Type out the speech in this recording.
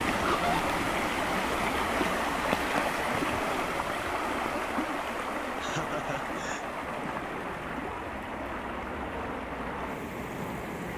(no speech)